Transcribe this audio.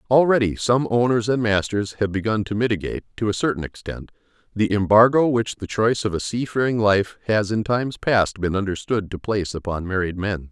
Already, some owners and masters have begun to mitigate, to a certain extent, the embargo which the choice of a seafaring life has in times past been understood to place upon married men.